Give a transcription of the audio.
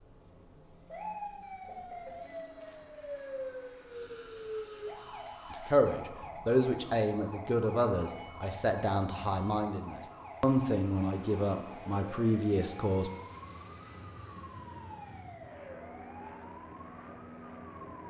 Courage, those which aim at the good of others, I set down to high-mindedness. One thing when I give up my previous cause.